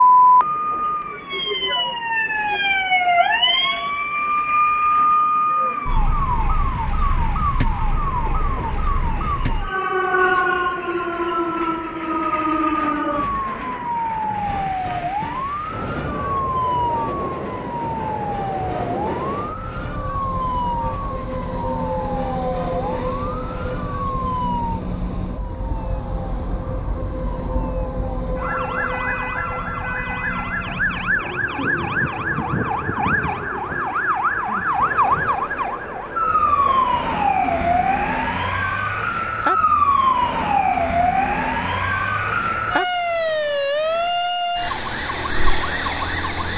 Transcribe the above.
(no speech)